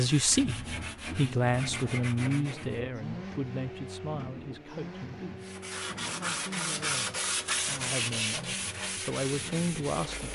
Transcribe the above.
As you see, he glanced with an amused air and good-natured smile at his coat and boots. I had no knowledge, so I returned to ask him